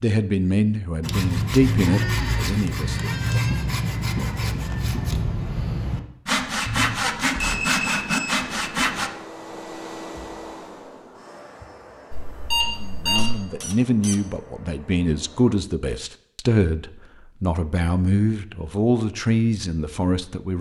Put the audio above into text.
There had been men who had been as deep in it as any of us did. Around them that never knew but what they'd been as good as the best. Stirred, not a bough moved, of all the trees in the forest that we